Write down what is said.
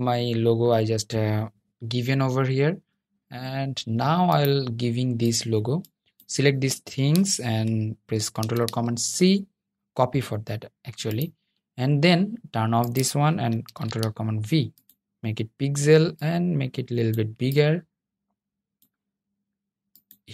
my logo I just given over here, and now I'll giving this logo. Select these things and press Ctrl or Command C, copy for that actually, and then turn off this one and Ctrl or Command V, make it pixel and make it a little bit bigger.